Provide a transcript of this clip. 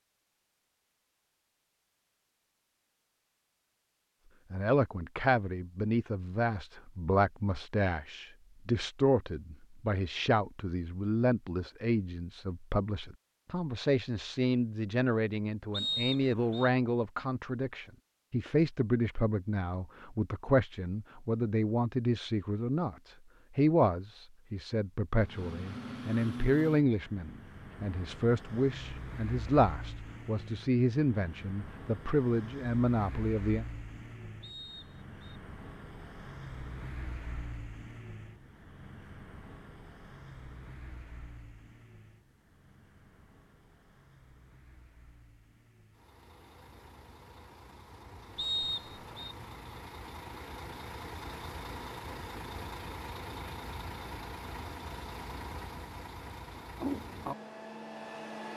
An eloquent cavity beneath a vast black mustache, distorted by his shout to these relentless agents of publicity. Conversation seemed degenerating into an amiable wrangle of contradiction. He faced the British public now with the question whether they wanted his secret or not. He was, he said perpetually, an imperial Englishman, and his first wish and his last was to see his invention the privilege and monopoly of the